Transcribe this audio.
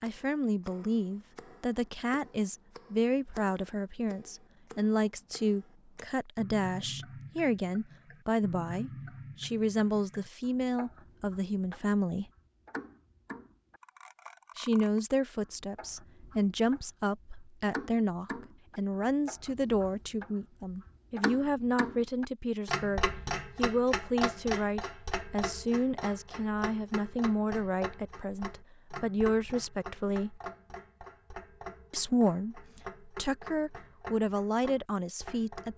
I firmly believe that the cat is very proud of her appearance and likes to cut a dash. Here again, by the by, she resembles the female of the human family. She knows their footsteps and jumps up at their knock and runs to the door to meet them. If you have not written to Petersburg, you will please to write as soon as can. I have nothing more to write at present, but yours respectfully. Sworn, Tucker would have alighted on his feet at